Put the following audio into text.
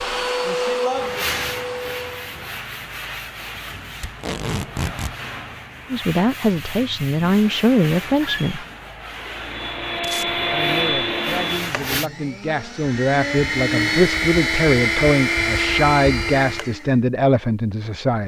And she loves it. It was without hesitation that I am surely a Frenchman. The reluctant gas cylinder after it like a brisk little terrier towing a shy, gas-distended elephant into society.